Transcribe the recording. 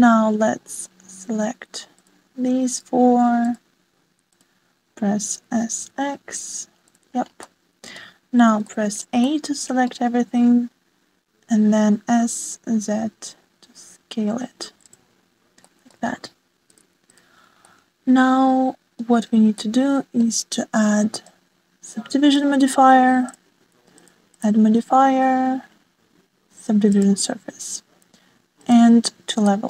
Now let's select these 4, press SX, yep. Now press A to select everything, and then SZ to scale it, like that. Now what we need to do is to add subdivision modifier, add modifier, subdivision surface, and to level.